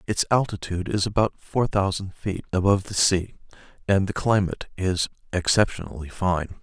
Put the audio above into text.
Its altitude is about 4,000 feet above the sea, and the climate is exceptionally fine.